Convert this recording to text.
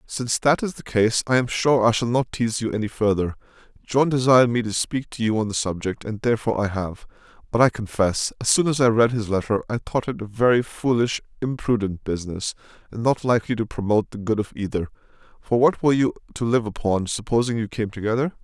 Since that is the case, I am sure I shall not tease you any further. John desired me to speak to you on the subject, and therefore I have. But I confess, as soon as I read his letter, I thought it a very foolish, imprudent business, and not likely to promote the good of either. For what were you to live upon, supposing you came together?